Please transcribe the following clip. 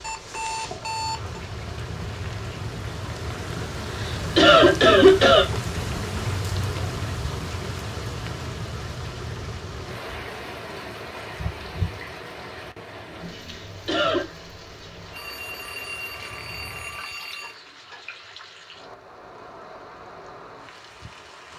(no speech)